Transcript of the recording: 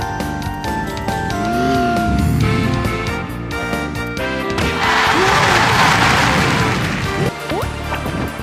(no speech)